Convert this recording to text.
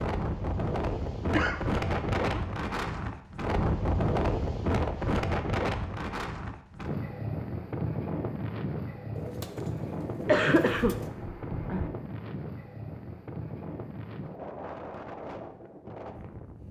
(no speech)